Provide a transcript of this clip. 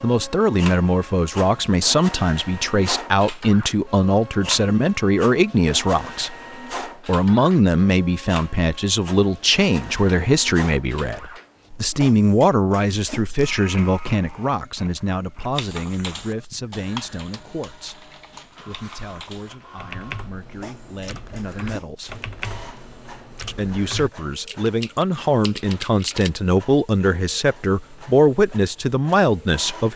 The most thoroughly metamorphosed rocks may sometimes be traced out into unaltered sedimentary or igneous rocks, or among them may be found patches of little change where their history may be read. The steaming water rises through fissures in volcanic rocks and is now depositing in the rifts of veined stone and quartz, with metallic ores of iron, mercury, lead, and other metals. And usurpers, living unharmed in Constantinople under his scepter, bore witness to the mildness of